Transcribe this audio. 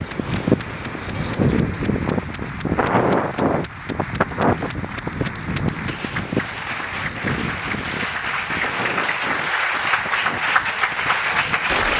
(no speech)